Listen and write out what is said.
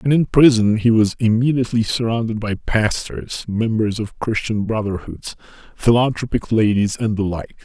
And in prison, he was immediately surrounded by pastors, members of Christian brotherhoods, philanthropic ladies, and the like.